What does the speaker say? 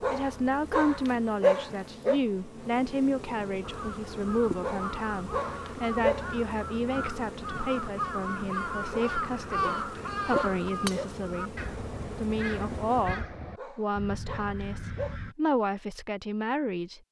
It has now come to my knowledge that you lent him your carriage for his removal from town, and that you have even accepted papers from him for safe custody. Suffering is necessary. The meaning of all. One must harness. My wife is getting married.